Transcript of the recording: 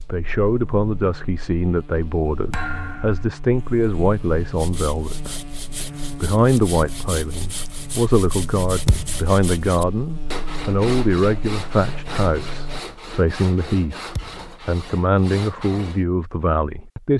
They showed upon the dusky scene that they bordered, as distinctly as white lace on velvet. Behind the white palings was a little garden. Behind the garden, an old irregular thatched house, facing the heath, and commanding a full view of the valley. This